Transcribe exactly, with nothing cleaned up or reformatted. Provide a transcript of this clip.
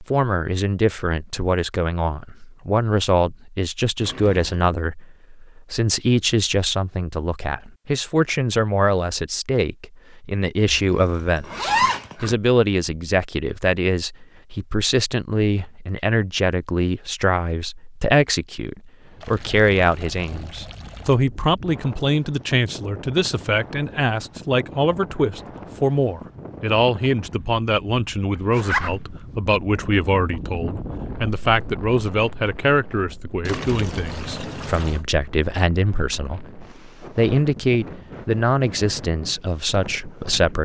Former is indifferent to what is going on. One result is just as good as another, since each is just something to look at. His fortunes are more or less at stake in the issue of events. His ability is executive, that is, he persistently and energetically strives to execute or carry out his aims. So he promptly complained to the Chancellor to this effect and asked, like Oliver Twist, for more. It all hinged upon that luncheon with Roosevelt, about which we have already told, and the fact that Roosevelt had a characteristic way of doing things. From the objective and impersonal, they indicate the non-existence of such a separate